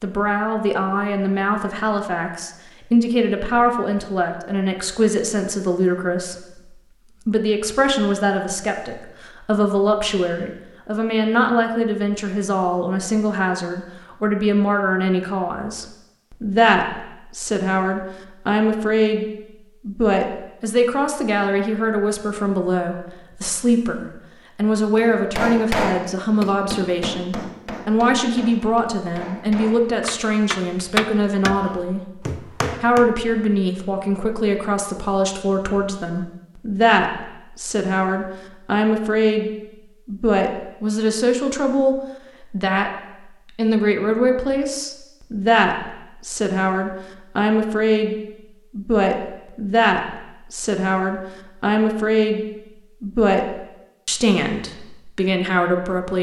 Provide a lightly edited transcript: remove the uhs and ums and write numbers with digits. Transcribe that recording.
The brow, the eye, and the mouth of Halifax indicated a powerful intellect and an exquisite sense of the ludicrous. But the expression was that of a skeptic, of a voluptuary, of a man not likely to venture his all on a single hazard, or to be a martyr in any cause. "That," said Howard, "I'm afraid, but—" As they crossed the gallery, he heard a whisper from below, "The sleeper," and was aware of a turning of heads, a hum of observation. And why should he be brought to them, and be looked at strangely and spoken of inaudibly? Howard appeared beneath, walking quickly across the polished floor towards them. "That," said Howard, "I'm afraid, but—" Was it a social trouble? That in the great roadway place? "That," said Howard, "I'm afraid, but—" "That," said Howard, "I'm afraid, but—" "Stand," began Howard abruptly.